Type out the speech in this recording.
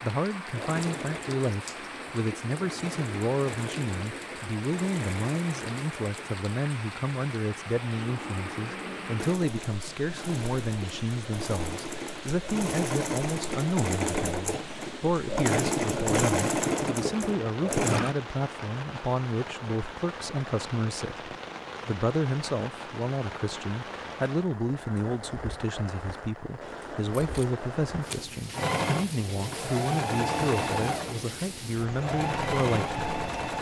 The hard, confining factory life, with its never-ceasing roar of machinery, bewildering the minds and intellects of the men who come under its deadening influences, until they become scarcely more than machines themselves, is a thing as yet almost unknown in Japan, for it appears, before now, to be simply a roof and matted platform upon which both clerks and customers sit. The brother himself, while not a Christian, had little belief in the old superstitions of his people. His wife was a professing Christian. An evening walk through one of these thoroughfares was a sight to be remembered for a lifetime.